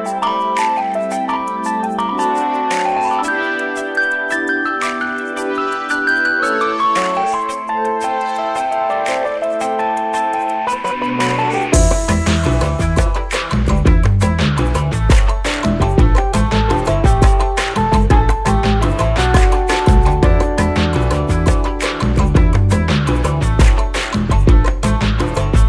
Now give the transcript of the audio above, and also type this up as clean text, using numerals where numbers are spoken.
(no speech)